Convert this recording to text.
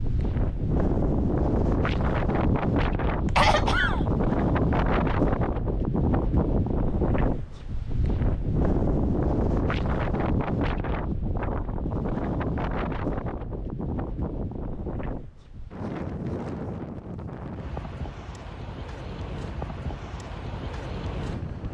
(no speech)